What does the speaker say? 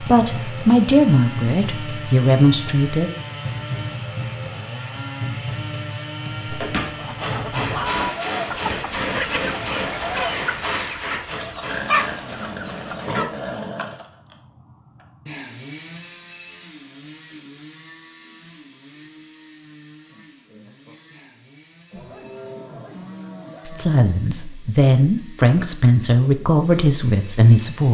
"But, my dear Margaret," he remonstrated, silence. Then Frank Spencer recovered his wits and his voice.